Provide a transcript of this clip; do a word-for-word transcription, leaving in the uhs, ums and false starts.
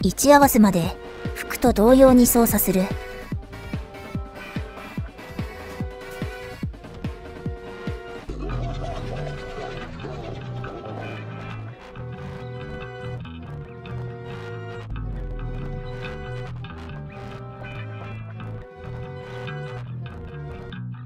位置合わせまで服と同様に操作する。